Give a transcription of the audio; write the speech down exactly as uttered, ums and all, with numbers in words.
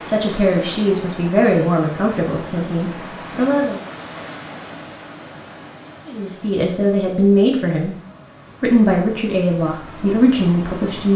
Such a pair of shoes must be very warm and comfortable, said he. Hello! He his feet as though they had been made for him. Written by Richard A. Locke and originally published in